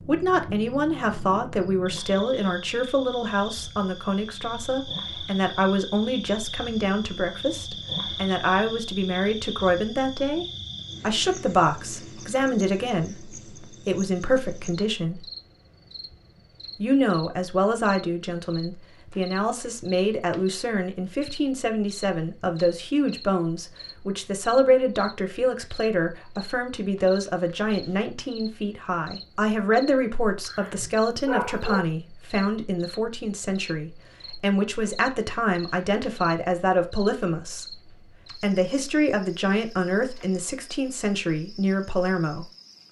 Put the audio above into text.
Would not anyone have thought that we were still in our cheerful little house on the Königstrasse, and that I was only just coming down to breakfast, and that I was to be married to Gräuben that day? I shook the box, examined it again. It was in perfect condition. You know, as well as I do, gentlemen, the analysis made at Lucerne in 1577 of those huge bones, which the celebrated Dr. Felix Plater affirmed to be those of a giant 19 feet high. I have read the reports of the skeleton of Trapani, found in the 14th century, and which was at the time identified as that of Polyphemus, and the history of the giant unearthed in the 16th century near Palermo.